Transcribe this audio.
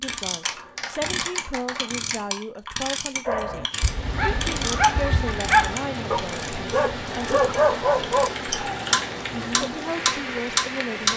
He was. 17 pearls of a value of $1,200 each. Few people would scarcely let the $900 pearls pass unsecured. It was the most studious in the neighborhood